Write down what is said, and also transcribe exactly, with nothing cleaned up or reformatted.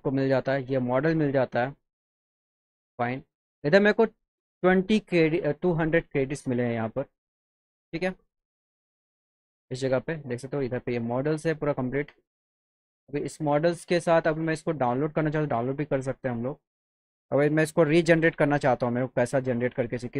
को मिल जाता है, ये मॉडल मिल जाता है, फाइन। इधर मेरे को twenty credit two hundred credits मिले हैं यहाँ पर, ठीक है। इस जगह पे देख सकते हो, इधर पे ये मॉडल्स है पूरा कंप्लीट। अभी इस मॉडल्स के साथ अब मैं इसको डाउनलोड करना चाहता हूँ, डाउनलोड भी कर सकते हैं हम लोग। अगर मैं इसको रीजनरेट करना चाहता हूँ, मैं कैसा जनरेट करके